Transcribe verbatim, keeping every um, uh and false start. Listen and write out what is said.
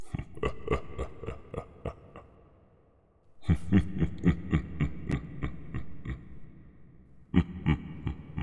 (no speech)